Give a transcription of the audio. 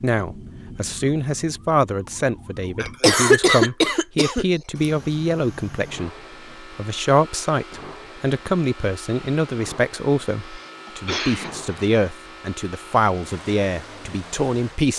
Now, as soon as his father had sent for David, as he was come, he appeared to be of a yellow complexion, of a sharp sight, and a comely person in other respects also, to the beasts of the earth, and to the fowls of the air, to be torn in pieces.